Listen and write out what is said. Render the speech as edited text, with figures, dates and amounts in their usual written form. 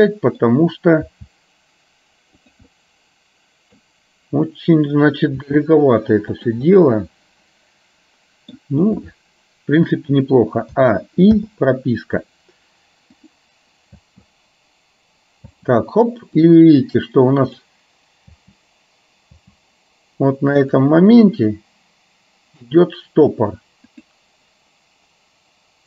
потому что очень, значит, далековато это все дело. Ну, в принципе, неплохо. И прописка. Так, хоп, и вы видите, что у нас вот на этом моменте идет стопор.